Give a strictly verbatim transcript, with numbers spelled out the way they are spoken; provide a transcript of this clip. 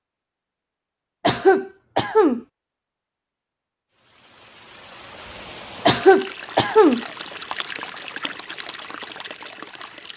(no speech)